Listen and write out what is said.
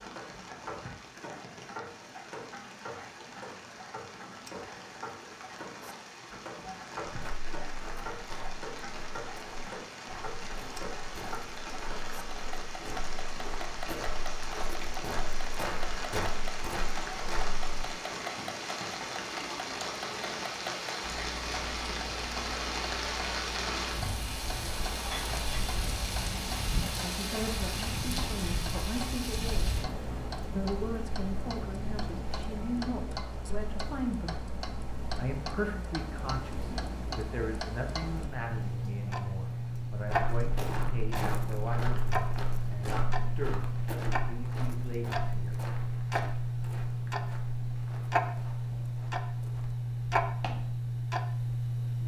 The words came faltering out of it. She knew not where to find them. I am perfectly conscious that there is nothing that matters to me anymore, but I am going to behave as though I am not disturbed to leave these ladies here.